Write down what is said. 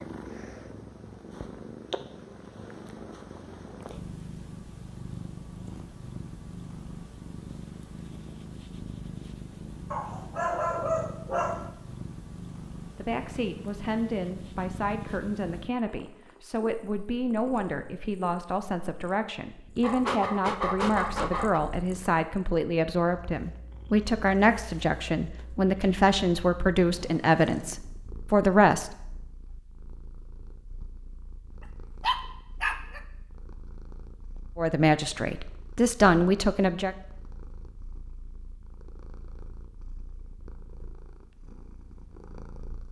The back seat was hemmed in by side curtains and the canopy, so it would be no wonder if he lost all sense of direction, even had not the remarks of the girl at his side completely absorbed him. We took our next objection when the confessions were produced in evidence. For the rest, or the magistrate. This done, we took an objection.